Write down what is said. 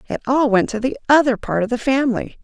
It all went to the other part of the family.